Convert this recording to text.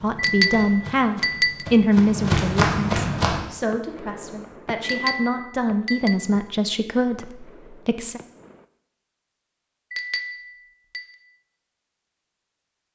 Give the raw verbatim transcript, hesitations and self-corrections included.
ought to be done had, in her miserable weakness, so depressed her that she had not done even as much as she could, except